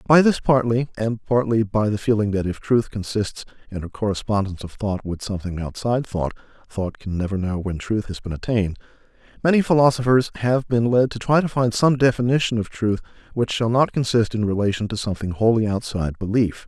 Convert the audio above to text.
By this partly, and partly by the feeling that if truth consists in a correspondence of thought with something outside thought, thought can never know when truth has been attained, many philosophers have been led to try to find some definition of truth which shall not consist in relation to something wholly outside belief.